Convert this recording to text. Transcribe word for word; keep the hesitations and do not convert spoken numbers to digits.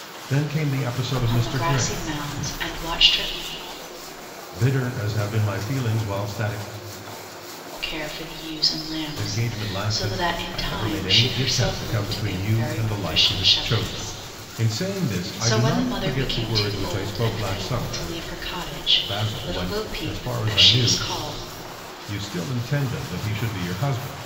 Then came the episode of Mister Gray. Mounds and watched her. Bitter as have been my feelings while static. Care for the ewes and lambs. The engagement lasted. So that in time, I never made any attempt to come between you and the life you have chosen. In saying this, I so do not forget the words which I spoke last summer. To leave her cottage, Basil went, as far as I knew, you still intended that he should be your husband.